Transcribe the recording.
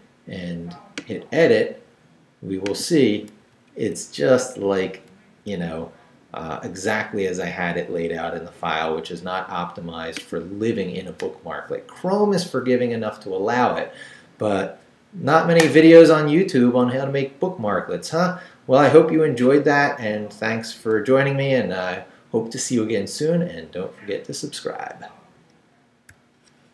and hit edit, we will see it's just like, you know, exactly as I had it laid out in the file, which is not optimized for living in a bookmark. Like, Chrome is forgiving enough to allow it, but not many videos on YouTube on how to make bookmarklets, huh? Well, I hope you enjoyed that, and thanks for joining me, and I hope to see you again soon, and don't forget to subscribe.